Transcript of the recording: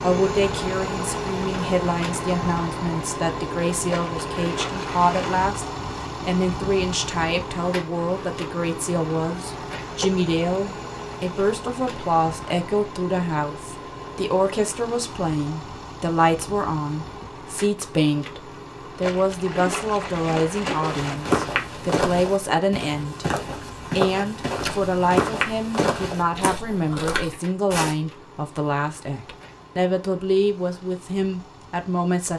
Or would they carry in screaming headlines the announcements that the Grey Seal was caged and caught at last, and in 3-inch type tell the world that the Great Seal was Jimmie Dale? A burst of applause echoed through the house. The orchestra was playing. The lights were on. Seats banked. There was the bustle of the rising audience. The play was at an end. And, for the life of him, he could not have remembered a single line of the last act. Inevitably was with him at moments